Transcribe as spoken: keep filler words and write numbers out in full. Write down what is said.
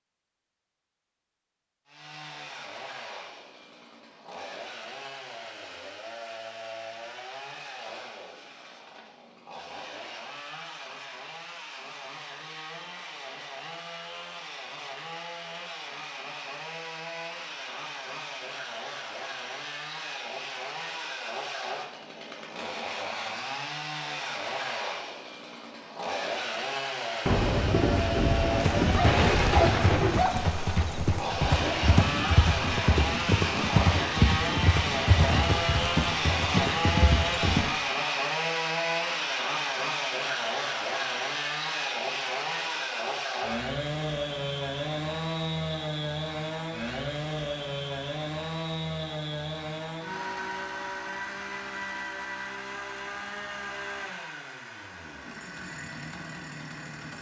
(no speech)